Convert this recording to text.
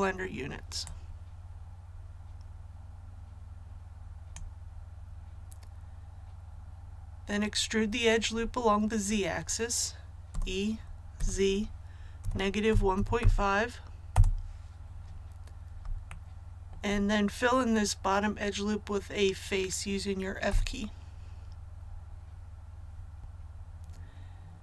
Blender units. Then extrude the edge loop along the z-axis, E, Z, -1.5. And then fill in this bottom edge loop with a face using your F key.